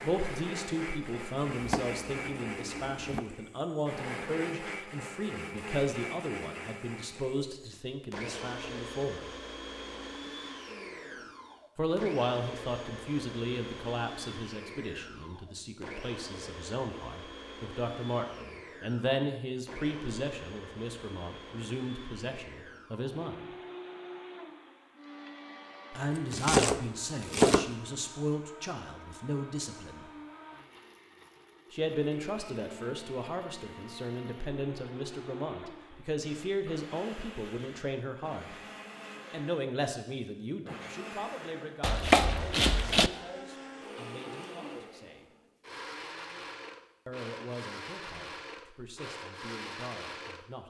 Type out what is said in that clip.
Both these two people found themselves thinking in this fashion with an unwonted courage and freedom because the other one had been disposed to think in this fashion before. For a little while he thought confusedly of the collapse of his expedition into the secret places of his own heart with Dr. Martin, and then his prepossession with Miss Grammont resumed possession of his mind. And as I have been saying, she was a spoiled child with no discipline. She had been entrusted at first to a harvester concern independent of Mr. Grammont, because he feared his own people wouldn't train her hard. And knowing less of me than you do, should probably regard her as a maiden aunt, say. Her it was on her part to persist in being a guard and not